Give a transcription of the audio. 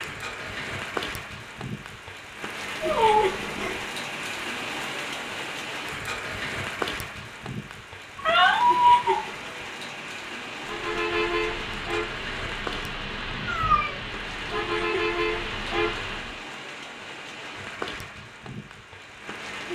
(no speech)